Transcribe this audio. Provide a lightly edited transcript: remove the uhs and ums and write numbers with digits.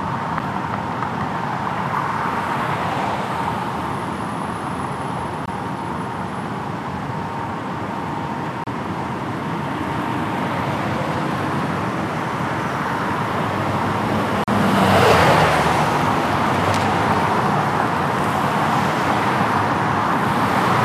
(no speech)